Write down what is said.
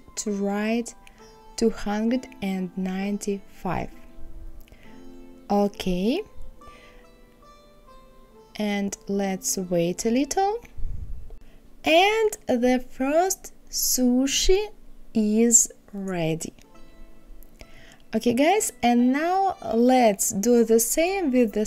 to write 295. Okay, and let's wait a little. And the first sushi is ready. Okay guys, and now let's do the same with the